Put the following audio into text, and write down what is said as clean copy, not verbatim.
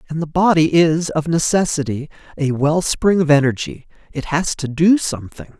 And the body is, of necessity, a wellspring of energy. It has to do something.